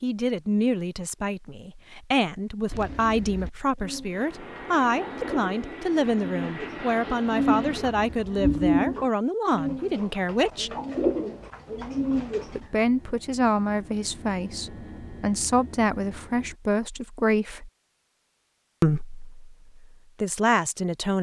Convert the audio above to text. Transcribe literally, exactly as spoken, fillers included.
He did it merely to spite me, and, with what I deem a proper spirit, I declined to live in the room, whereupon my father said I could live there or on the lawn. He didn't care which. But Ben put his arm over his face and sobbed out with a fresh burst of grief. This last in a tone